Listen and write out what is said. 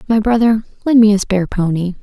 My brother, lend me a spare pony.